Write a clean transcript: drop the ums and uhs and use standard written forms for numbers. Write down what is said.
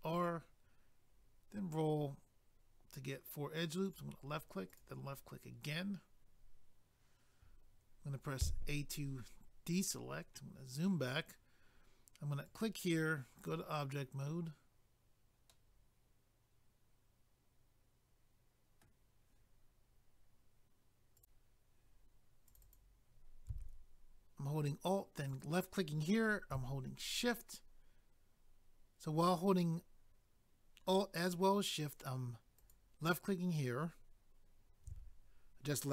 R, then roll to get 4 edge loops. I'm going to left click, then left click again. I'm going to press A to deselect. I'm going to zoom back. I'm going to click here, go to object mode. I'm holding Alt, then left clicking here. I'm holding Shift. So while holding Alt as well as Shift, I'm left clicking here. Just